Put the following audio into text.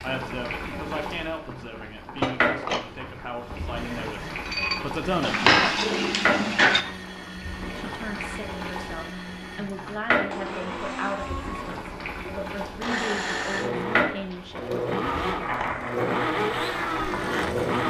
Because I can't help observing it. Being accustomed to take a powerful fighting notice. But Tatona. She turned sick of herself and would gladly have been put out of existence, but for 3 days the old companionship was